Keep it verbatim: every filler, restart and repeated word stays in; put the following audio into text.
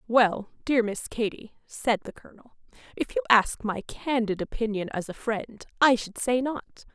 "Well, dear Miss Katy," said the Colonel, "if you ask my candid opinion as a friend, I should say not.